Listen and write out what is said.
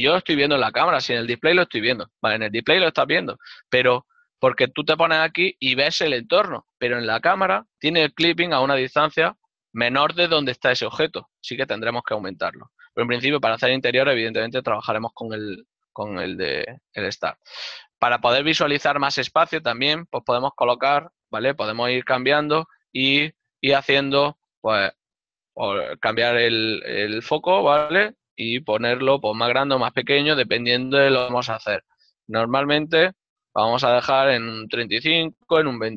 Yo estoy viendo en la cámara, si en el display lo estoy viendo. Vale, en el display lo estás viendo, pero porque tú te pones aquí y ves el entorno, pero en la cámara tiene el clipping a una distancia menor de donde está ese objeto. Sí que tendremos que aumentarlo. Pero en principio, para hacer interior, evidentemente trabajaremos con el Start. Para poder visualizar más espacio también, pues podemos colocar, ¿vale? Podemos ir cambiando y haciendo, pues, cambiar el foco, ¿vale? Y ponerlo pues, más grande o más pequeño, dependiendo de lo que vamos a hacer. Normalmente vamos a dejar en un 35, en un 20.